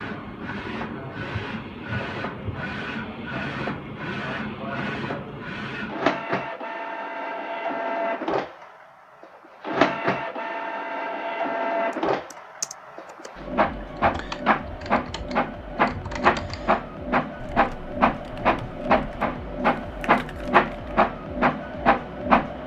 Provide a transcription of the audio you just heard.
(no speech)